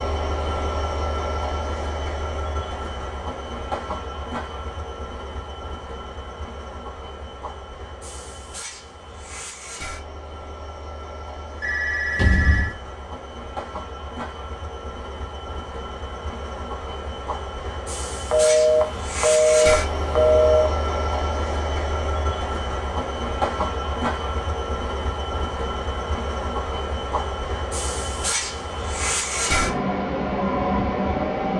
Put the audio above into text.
(no speech)